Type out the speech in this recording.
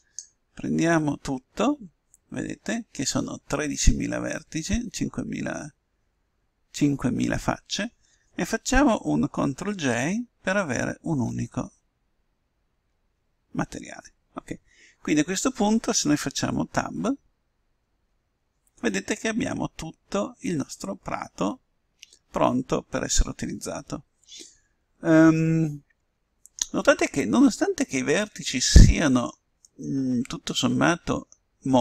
Prendiamo tutto, vedete che sono 13.000 vertici, 5.000 facce, e facciamo un CTRL-J per avere un unico materiale. Okay. Quindi a questo punto, se noi facciamo Tab, vedete che abbiamo tutto il nostro prato pronto per essere utilizzato. Notate che nonostante che i vertici siano tutto sommato